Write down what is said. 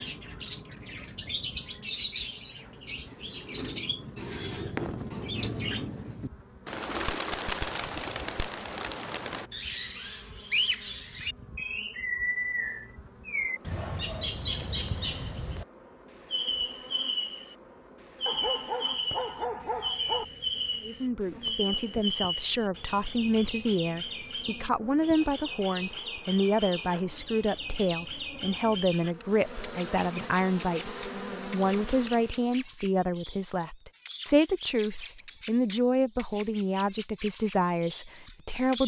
Brazen brutes fancied themselves sure of tossing him into the air. He caught one of them by the horn and the other by his screwed-up tail and held them in a grip like that of an iron vice, one with his right hand, the other with his left. To say the truth, in the joy of beholding the object of his desires, the terrible